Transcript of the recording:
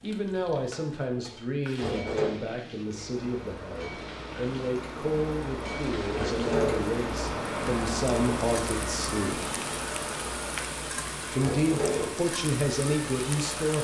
Even now I sometimes dream of going back in the city of the heart, and like cold cool as a man awakes from some haunted sleep. Indeed, fortune has any good in store